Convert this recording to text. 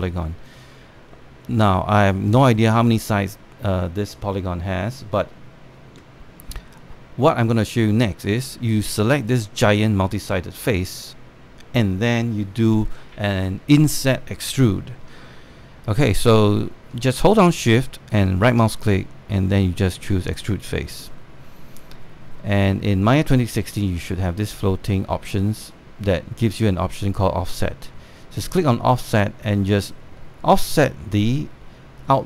polygon. Now I have no idea how many sides this polygon has, but what I'm going to show you next is you select this giant multi-sided face and then you do an inset extrude. Okay, so just hold down shift and right mouse click and then you just choose extrude face. And in Maya 2016 you should have this floating options that gives you an option called offset. Just click on offset and just offset the